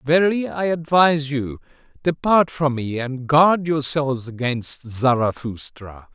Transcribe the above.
Verily I advise you, depart from me, and guard yourselves against Zarathustra.